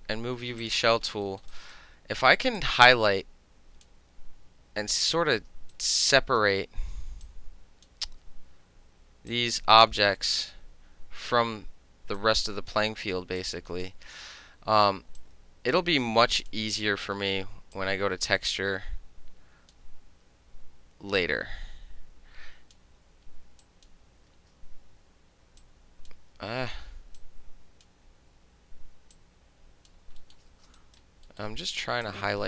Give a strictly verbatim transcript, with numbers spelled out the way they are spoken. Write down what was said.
and move U V shell tool, if I can highlight and sort of separate these objects from the rest of the playing field, basically, um, it'll be much easier for me when I go to texture later. Uh, I'm just trying to highlight